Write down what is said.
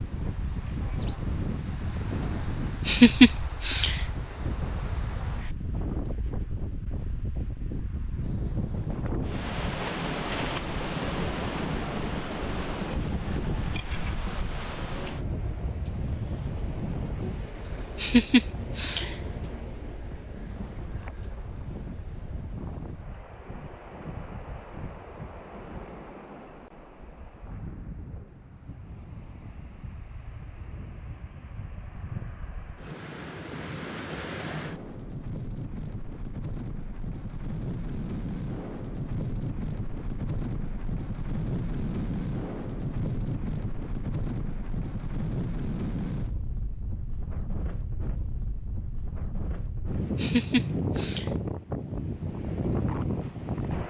(no speech)